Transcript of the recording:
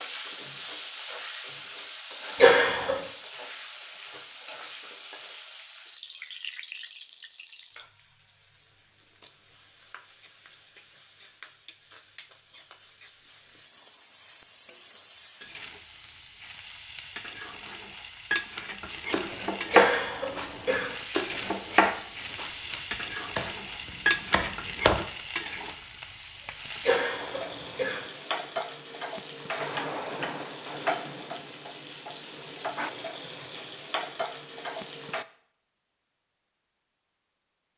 (no speech)